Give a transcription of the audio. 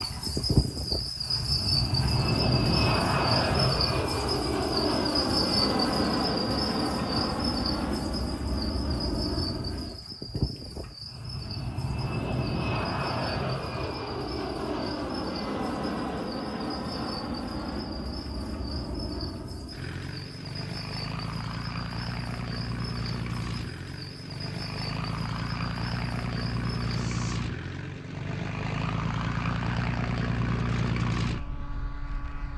(no speech)